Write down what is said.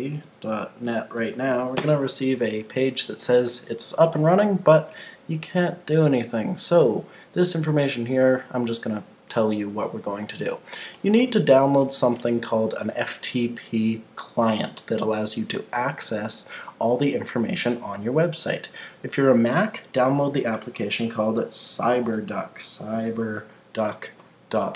.NET right now, we're going to receive a page that says it's up and running, but you can't do anything. So this information here, I'm just going to tell you what we're going to do. You need to download something called an FTP client that allows you to access all the information on your website. If you're a Mac, download the application called CyberDuck. CyberDuck.com.